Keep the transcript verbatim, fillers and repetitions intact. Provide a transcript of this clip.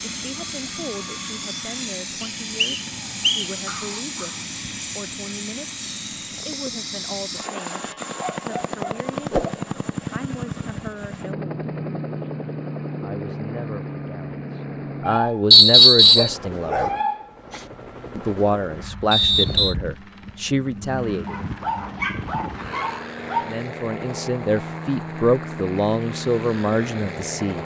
If she had been told that she had been there twenty years, she would have believed it. Or twenty minutes, it would have been all the same. Just her weariness, time was to her no more. I was never balanced. I was never a jesting lover. The water and splashed it toward her. She retaliated. Then for an instant their feet broke the long silver margin of the sea.